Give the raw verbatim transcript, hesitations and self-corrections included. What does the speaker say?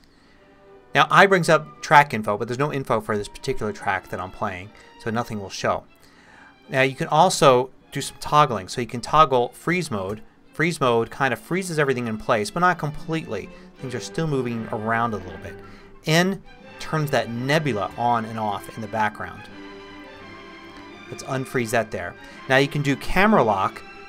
Now I brings up track info, but there's no info for this particular track that I'm playing, so nothing will show. Now you can also do some toggling. So you can toggle freeze mode. Freeze mode kind of freezes everything in place, but not completely. Things are still moving around a little bit. N turns that nebula on and off in the background. Let's unfreeze that there. Now you can do camera lock